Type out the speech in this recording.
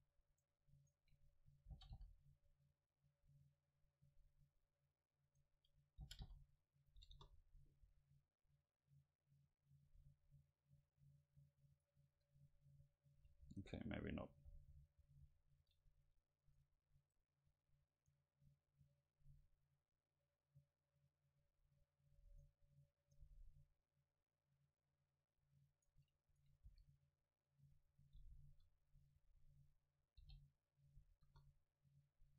Okay, maybe not.